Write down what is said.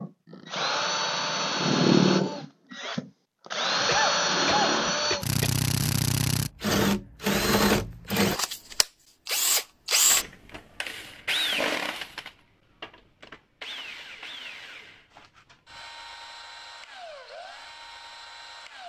(no speech)